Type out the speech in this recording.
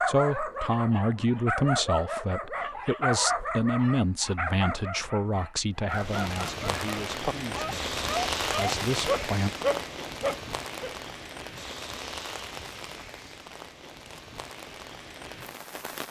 So Tom argued with himself that it was an immense advantage for Roxy to have a master who was conscious, as this plant